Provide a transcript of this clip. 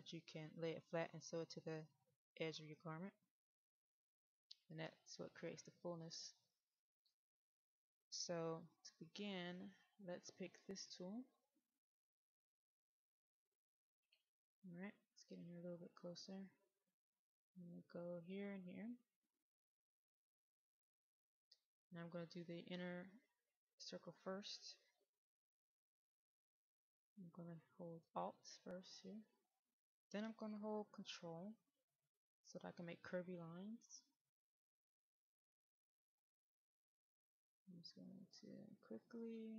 You can lay it flat and sew it to the edge of your garment, and that's what creates the fullness. So to begin, let's pick this tool. Alright, let's get in here a little bit closer. We'll go here and here. Now I'm going to do the inner circle first. I'm going to hold Alt first here. Then I'm going to hold Control so that I can make curvy lines. I'm just going to quickly